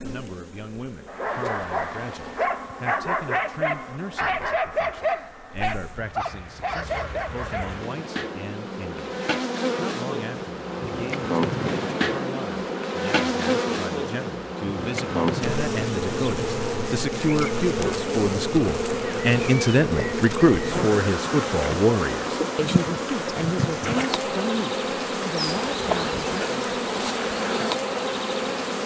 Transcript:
A number of young women, Carlisle graduates, have taken up trained nursing as a profession and are practicing successfully both among whites and Indians. Not long after, the game was introduced to Carlisle and asked by the general to visit Montana and the Dakotas to secure pupils for the school and incidentally recruits for his football warriors. Defeat and his return to the